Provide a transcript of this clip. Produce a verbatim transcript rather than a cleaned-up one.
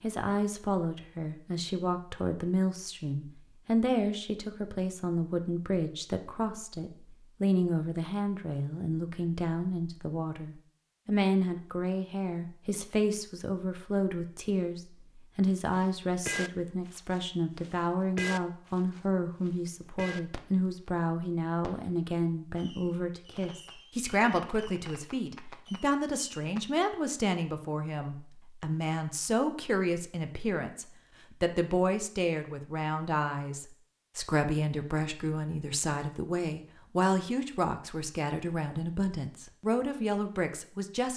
His eyes followed her as she walked toward the mill stream, and there she took her place on the wooden bridge that crossed it, leaning over the handrail and looking down into the water. The man had grey hair, his face was overflowed with tears, and his eyes rested with an expression of devouring love on her whom he supported, and whose brow he now and again bent over to kiss. He scrambled quickly to his feet and found that a strange man was standing before him, a man so curious in appearance that the boy stared with round eyes. Scrubby underbrush grew on either side of the way, while huge rocks were scattered around in abundance. A road of yellow bricks was just